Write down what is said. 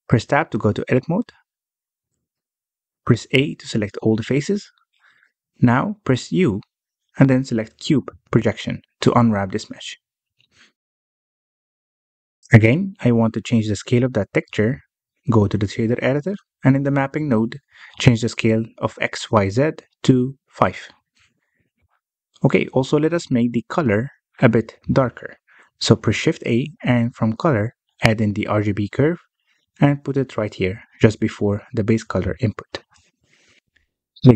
Press Tab to go to Edit Mode. Press A to select all the faces. Now press U and then select Cube Projection to unwrap this mesh. Again, I want to change the scale of that texture. Go to the shader editor and in the mapping node, change the scale of XYZ to 5. Okay, also let us make the color a bit darker. So press Shift A and from color, add in the RGB curve and put it right here, just before the base color input.